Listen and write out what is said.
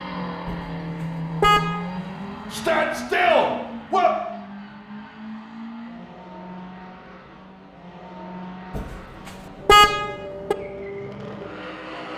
Stand still! What?